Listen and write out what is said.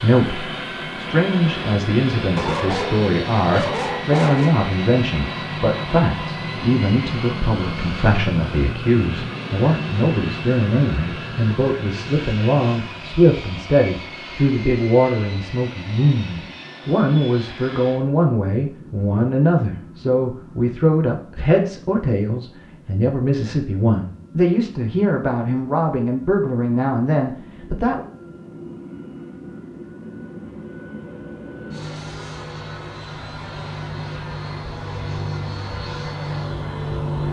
Note, strange as the incidents of his story are, they are not invention, but facts, even to the public confession of the accused. Or nobody's steering anyway, and the boat was slipping along, swift and steady, through the big water and smoky moon. One was for going one way, one another, so we throwed up heads or tails, and the Upper Mississippi won. They used to hear about him robbing and burglaring now and then, but that...